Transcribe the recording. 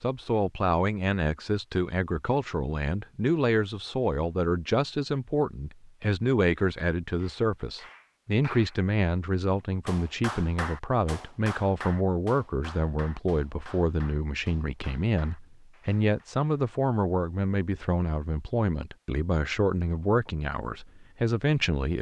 Subsoil plowing annexes to agricultural land new layers of soil that are just as important as new acres added to the surface. The increased demand resulting from the cheapening of a product may call for more workers than were employed before the new machinery came in, and yet some of the former workmen may be thrown out of employment by a shortening of working hours, as eventually